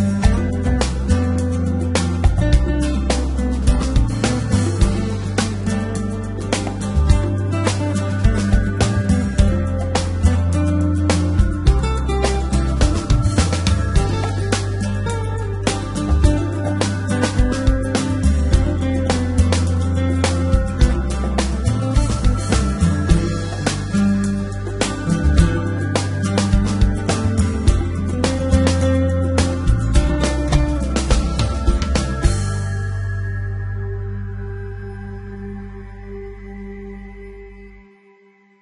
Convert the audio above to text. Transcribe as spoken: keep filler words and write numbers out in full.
(no speech)